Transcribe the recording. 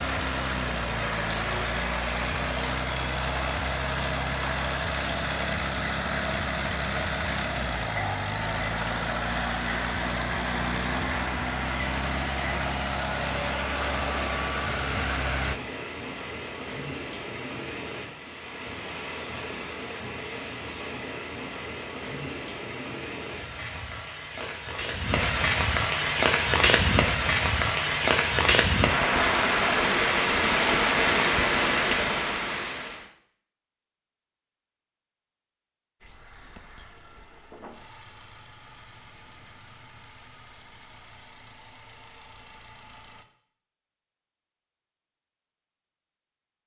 (no speech)